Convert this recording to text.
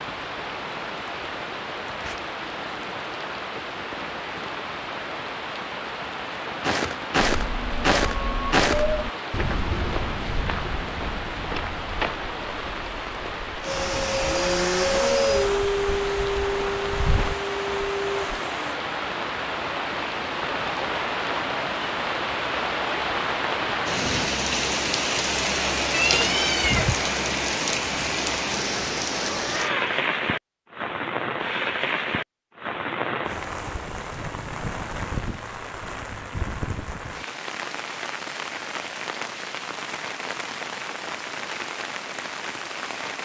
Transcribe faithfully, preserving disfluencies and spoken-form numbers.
(no speech)